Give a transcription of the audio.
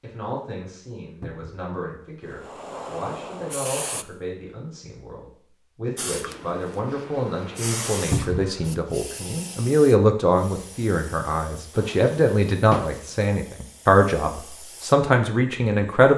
If in all things seen there was number and figure, why should they not also pervade the unseen world, with which, by their wonderful and unchangeable nature, they seem to hold communion? Amelia looked on with fear in her eyes, but she evidently did not like to say anything. Our job, sometimes reaching an incredible